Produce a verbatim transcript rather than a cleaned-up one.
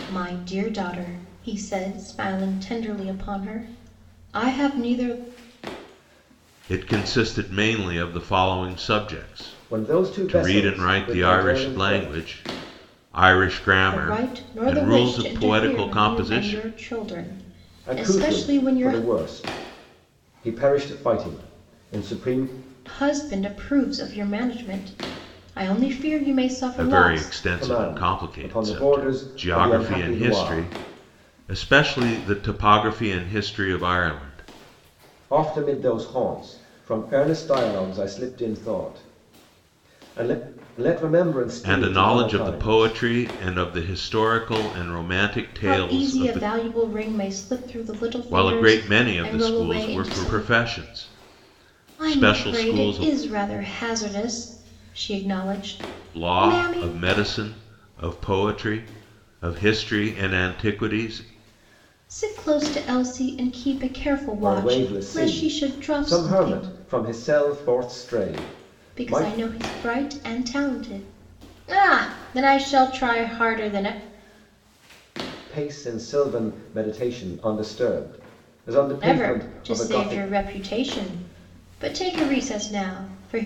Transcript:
"My dear daughter," he said, smiling tenderly upon her, "I have neither..." It consisted mainly of the following subjects: when those two to read and write the Irish language, Irish grammar, right and rules of poetical composition. You and your children, especially when you're the worst. He perished fighting in supreme. Husband approves of your management. I only fear you may suffer loss. A very extensive and complicated subject. Geography and history, especially the topography and history of Ireland. Oft amid those haunts, from earnest dialogues I slipped in thought, and let, let remembrance and a knowledge of the poetry and of the historical and romantic tales. How easy of the, a valuable ring may slip through the little fingers. While a great many of the schools were for professions. I'm Special afraid schools it is rather hazardous, she acknowledged. Law, Mammy. Of medicine, of poetry, of history and antiquities. Sit close to Elsie and keep a careful watch, lest she should drop some something. Hermit from his cell forth stray. Because My... I know he's bright and talented. Ah, then I shall try harder than ever. Pace in sylvan meditation undisturbed, as on the pavement of a Gothic. To save your reputation. But take a recess now.